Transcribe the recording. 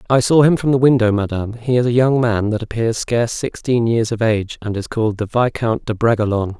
"I saw him from the window, madame. He is a young man that appears scarce 16 years of age, and is called the Viscount de Bragelonne."